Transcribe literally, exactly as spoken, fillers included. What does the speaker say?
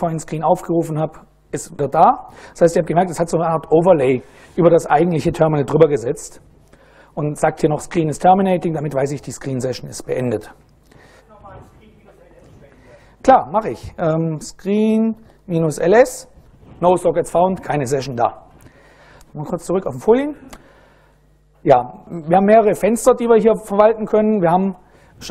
Point-Screen aufgerufen habe, ist wieder da. Das heißt, ihr habt gemerkt, es hat so eine Art Overlay über das eigentliche Terminal drüber gesetzt und sagt hier noch Screen is terminating, damit weiß ich, die Screen-Session ist beendet. Klar, mache ich. Ähm, Screen-ls, no sockets found, keine Session da. Mal kurz zurück auf den Folien. Ja, wir haben mehrere Fenster, die wir hier verwalten können. Wir haben